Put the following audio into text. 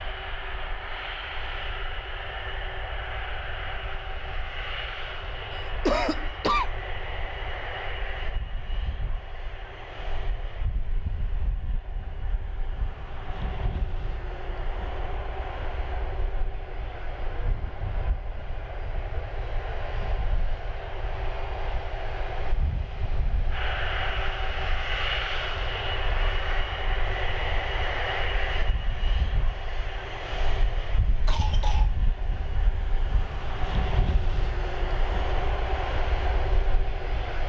(no speech)